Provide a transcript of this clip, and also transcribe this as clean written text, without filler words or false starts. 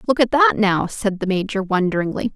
"Look at that now," said the Major wonderingly.